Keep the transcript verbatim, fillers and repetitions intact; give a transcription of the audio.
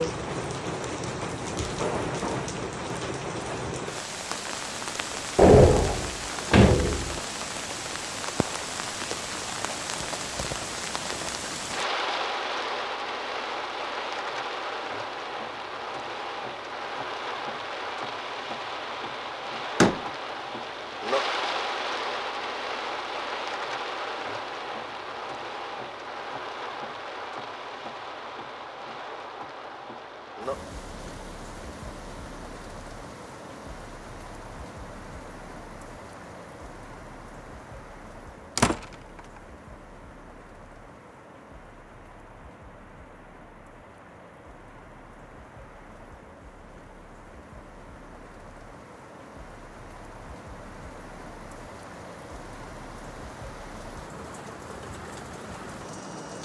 (no speech)